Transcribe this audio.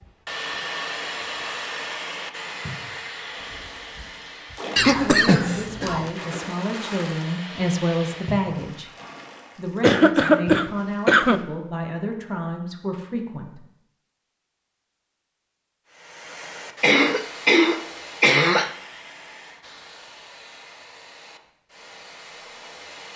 This way, the smaller children, as well as the baggage. The raids made upon our people by other tribes were frequent.